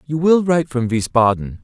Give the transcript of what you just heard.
You will write from Wiesbaden.